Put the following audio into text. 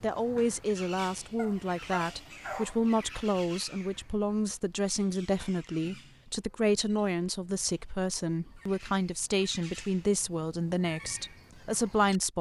There always is a last wound like that, which will not close and which prolongs the dressings indefinitely, to the great annoyance of the sick person. We're kind of stationed between this world and the next, as a blind spot.